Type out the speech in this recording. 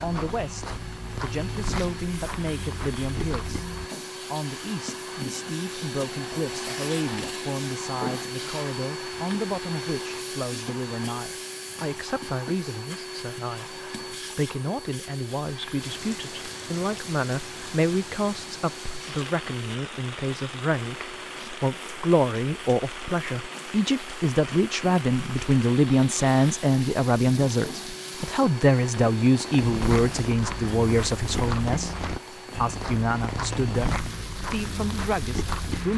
On the west, the gently sloping but naked Libyan Hills. On the east, the steep and broken cliffs of Arabia form the sides of the corridor, on the bottom of which flows the river Nile. I accept thy reasonings, said I. They cannot in any wise be disputed. In like manner may we cast up the reckoning in case of rank, of glory, or of pleasure. Egypt is that rich ravine between the Libyan sands and the Arabian deserts. But how darest thou use evil words against the warriors of His Holiness? Asked Eunana, who stood there. Thief from the druggist,